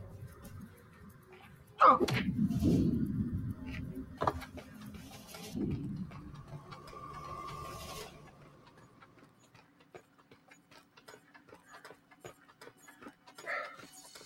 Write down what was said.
(no speech)